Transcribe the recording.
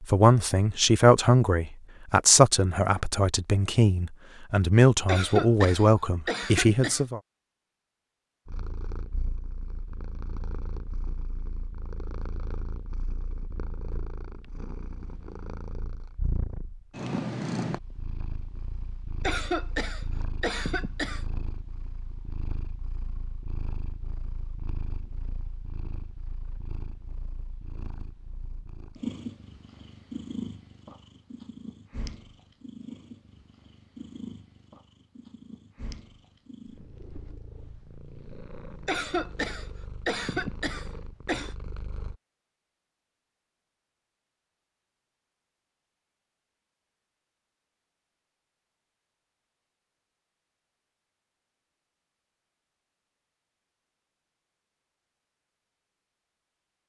For one thing, she felt hungry. At Sutton her appetite had been keen, and mealtimes were always welcome, if he had survived.